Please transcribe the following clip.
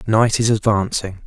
Night is advancing.